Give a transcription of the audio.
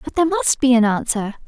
But there must be an answer.